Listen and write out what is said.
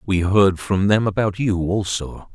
We heard from them about you also.